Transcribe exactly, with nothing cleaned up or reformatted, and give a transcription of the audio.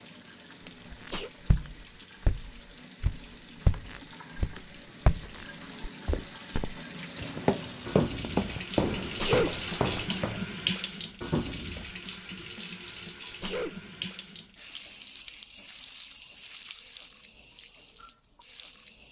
(no speech)